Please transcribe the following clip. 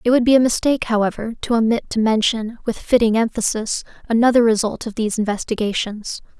It would be a mistake, however, to omit to mention, with fitting emphasis, another result of these investigations,